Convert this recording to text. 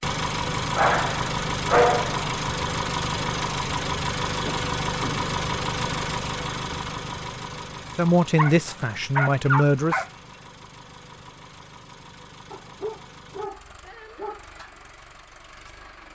Somewhat in this fashion might a murderous